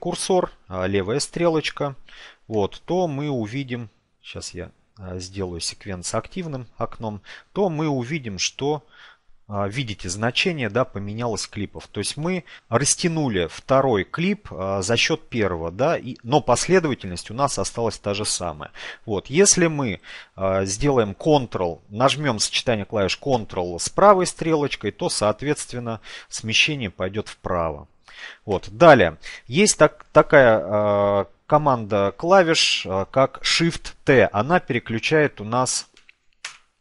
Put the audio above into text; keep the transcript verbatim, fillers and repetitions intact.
курсор, левая стрелочка, вот, то мы увидим, сейчас я сделаю секвенс активным окном, то мы увидим, что, видите, значение, да, поменялось клипов. То есть мы растянули второй клип за счет первого, да, и, но последовательность у нас осталась та же самая. Вот, если мы сделаем Ctrl, нажмем сочетание клавиш Ctrl с правой стрелочкой, то, соответственно, смещение пойдет вправо. Вот. Далее, есть так, такая команда клавиш, как Shift-T. Она переключает у нас